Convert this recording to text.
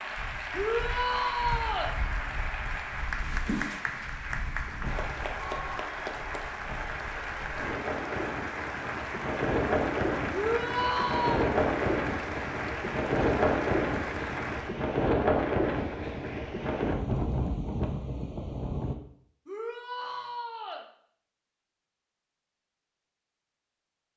(no speech)